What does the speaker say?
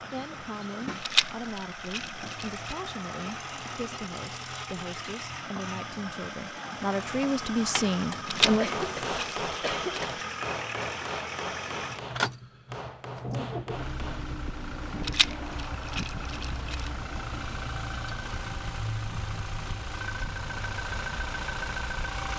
Then calmly, automatically, and dispassionately he kissed the host, the hostess, and their 19 children. Not a tree was to be seen, and with